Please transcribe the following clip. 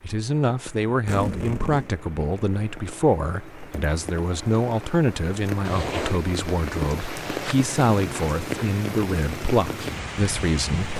It is enough they were held impracticable the night before, and as there was no alternative in my Uncle Toby's wardrobe, he sallied forth in the red blouse. This reason,